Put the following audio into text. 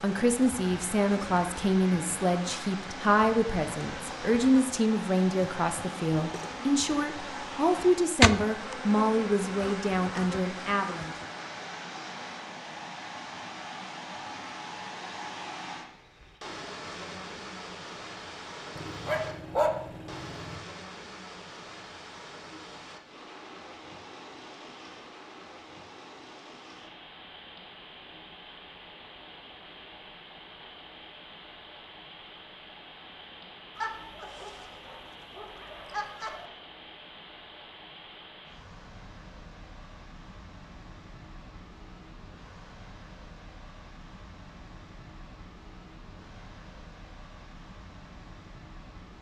On Christmas Eve, Santa Claus came in his sledge heaped high with presents, urging his team of reindeer across the field. In short, all through December, Molly was weighed down under an avalanche.